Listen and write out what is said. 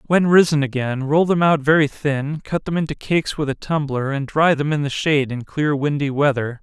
When risen again, roll them out very thin, cut them into cakes with a tumbler, and dry them in the shade in clear windy weather.